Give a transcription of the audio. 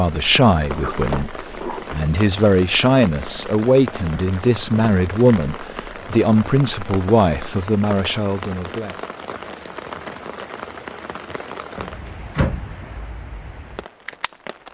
rather shy with women, and his very shyness awakened in this married woman, the unprincipled wife of the Maréchal de Noblesse.